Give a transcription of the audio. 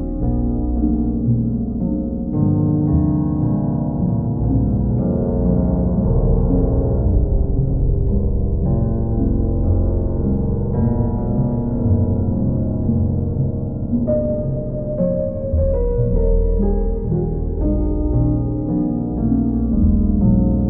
(no speech)